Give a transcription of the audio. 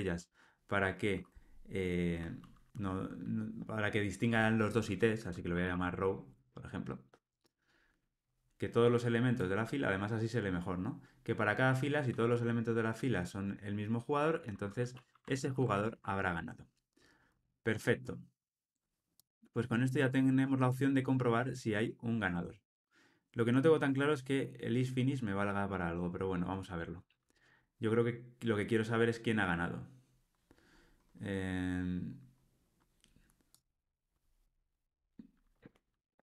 para que distingan los dos ITs, así que lo voy a llamar row, por ejemplo. Que todos los elementos de la fila, además así se lee mejor, ¿no? Que para cada fila, si todos los elementos de la fila son el mismo jugador, entonces ese jugador habrá ganado. Perfecto. Pues con esto ya tenemos la opción de comprobar si hay un ganador. Lo que no tengo tan claro es que el isFinish me valga para algo, pero bueno, vamos a verlo. Yo creo que lo que quiero saber es quién ha ganado.